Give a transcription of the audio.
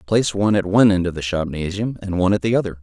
Place one at one end of the shopnasium and one at the other.